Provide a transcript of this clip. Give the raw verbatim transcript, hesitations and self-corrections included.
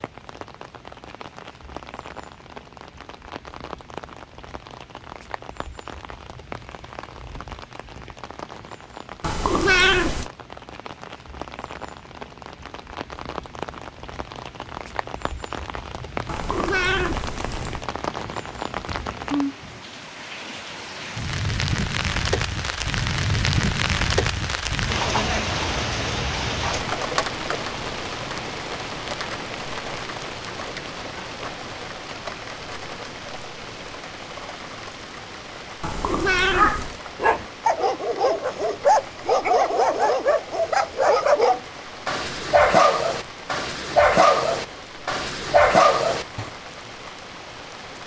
(no speech)